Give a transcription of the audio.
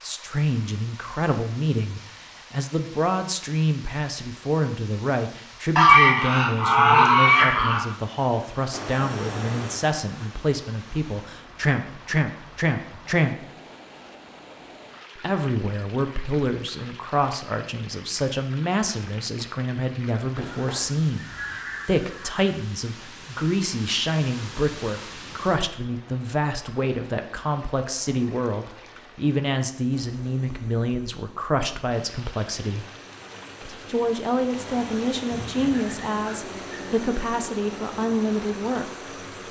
Strange and incredible meeting! As the broad stream passed before him to the right, tributary gangways from the remote uplands of the Hall thrust downward in an incessant replacement of people. Tramp, tramp, tramp, tramp. Everywhere were pillars and cross-archings of such a massiveness as Graham had never before seen. Thick titans of greasy, shining brickwork crushed beneath the vast weight of that complex city world, even as these anemic millions were crushed by its complexity. George Eliot's definition of genius as the capacity for unlimited work.